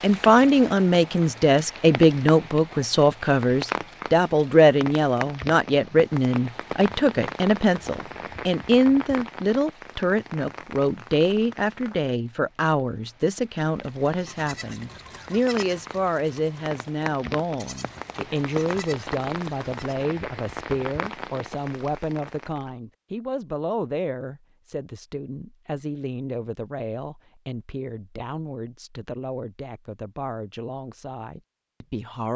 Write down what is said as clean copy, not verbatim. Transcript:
and finding on Macon's desk a big notebook with soft covers, dappled red and yellow, not yet written in, I took it and a pencil, and in the little turret nook wrote day after day for hours this account of what has happened, nearly as far as it has now gone. The injury was done by the blade of a spear or some weapon of the kind. He was below there, said the student, as he leaned over the rail and peered downwards to the lower deck of the barge alongside. It'd be horrible